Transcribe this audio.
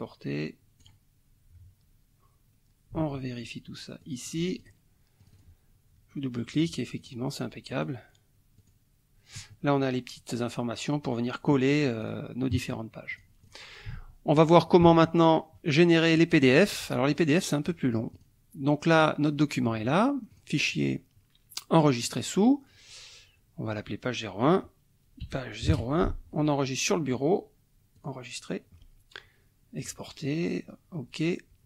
portée. On revérifie tout ça ici. Je double-clique et effectivement c'est impeccable. Là on a les petites informations pour venir coller nos différentes pages. On va voir comment maintenant générer les PDF. Alors les PDF c'est un peu plus long. Donc là notre document est là, fichier enregistré sous. On va l'appeler page 01. Page 01, on enregistre sur le bureau, enregistrer, exporter, ok.